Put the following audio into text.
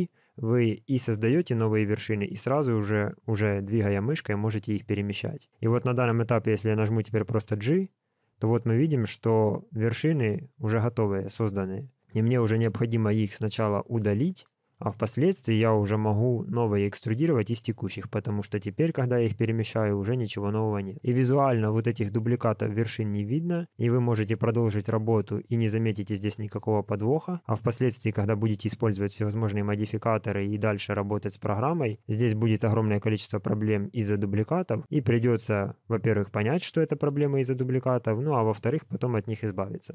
вы и создаете новые вершины, и сразу уже двигая мышкой, можете их перемещать. И вот на данном этапе, если я нажму теперь просто G, то вот мы видим, что вершины уже готовые, созданные. И мне уже необходимо их сначала удалить, а впоследствии я уже могу новые экструдировать из текущих, потому что теперь, когда я их перемещаю, уже ничего нового нет. И визуально вот этих дубликатов вершин не видно, и вы можете продолжить работу и не заметите здесь никакого подвоха, а впоследствии, когда будете использовать всевозможные модификаторы и дальше работать с программой, здесь будет огромное количество проблем из-за дубликатов, и придется, во-первых, понять, что это проблема из-за дубликатов, ну а во-вторых, потом от них избавиться.